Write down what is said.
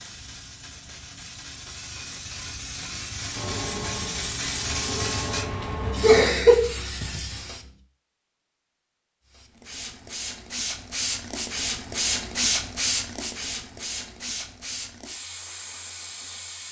(no speech)